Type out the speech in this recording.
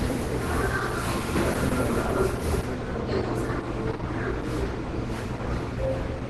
(no speech)